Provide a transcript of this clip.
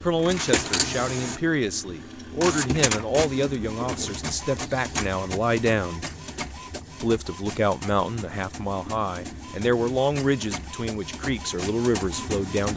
Colonel Winchester, shouting imperiously, ordered him and all the other young officers to step back now and lie down. The lift of Lookout Mountain, a half-mile high, and there were long ridges between which creeks or little rivers flowed down